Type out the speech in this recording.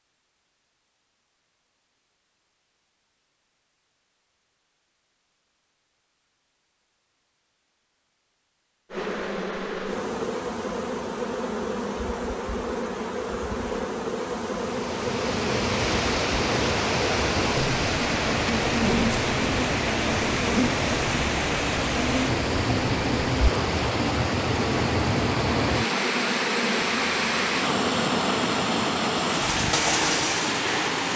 (no speech)